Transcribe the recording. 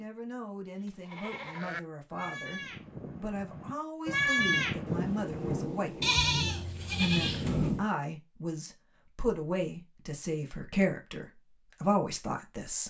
Never knowed anything about my mother or father, but I've always believed that my mother was a white woman, and that I was put away to save her character. I've always thought this.